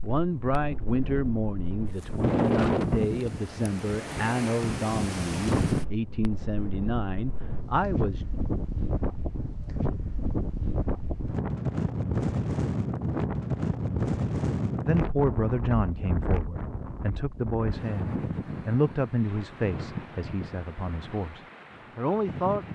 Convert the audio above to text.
One bright winter morning, the 29th day of December, Anno Domini 1879, I was Then poor Brother John came forward, and took the boy's hand, and looked up into his face as he sat upon his horse. Her only thought